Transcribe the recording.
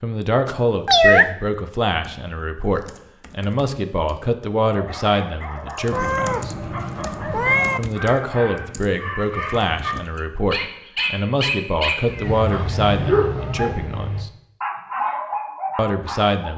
From the dark hull of the brig broke a flash and a report, and a musket ball cut the water beside them with a chirping noise. From the dark hull of the brig broke a flash and a report, and a musket ball cut the water beside them with a chirping noise.